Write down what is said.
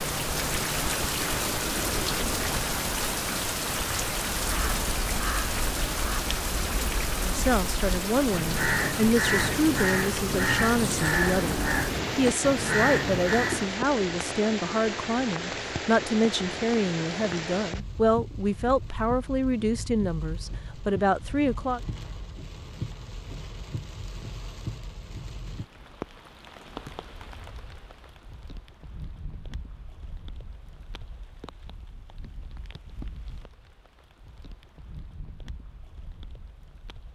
Marcel started one way, and Mr. Screwball and Mrs. O'Shaughnessy the other. He is so slight that I don't see how he will stand the hard climbing, not to mention carrying a heavy gun. Well, we felt powerfully reduced in numbers, but about 3 o'clock...